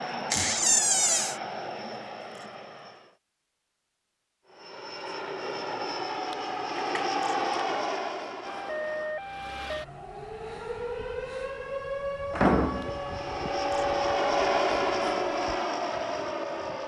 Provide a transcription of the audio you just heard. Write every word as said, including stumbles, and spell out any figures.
(no speech)